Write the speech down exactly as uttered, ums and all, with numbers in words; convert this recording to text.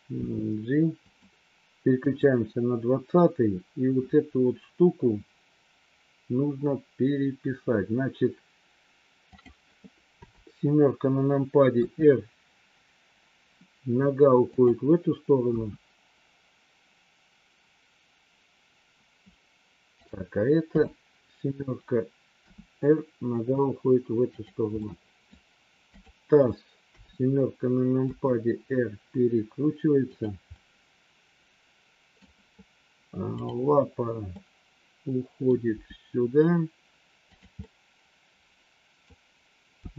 G. Переключаемся на двадцатый. И вот эту вот штуку нужно переписать. Значит, семерка на нампаде R. Нога уходит в эту сторону. Так, а это семерка R. Нога уходит в эту сторону. Таз. Семерка на нампаде R перекручивается. Лапа уходит сюда.